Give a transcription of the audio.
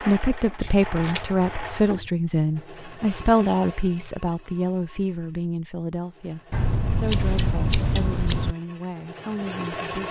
When I picked up the paper to wrap his fiddle strings in, I spelled out a piece about the yellow fever being in Philadelphia. So dreadful, everyone was running away, only ones who did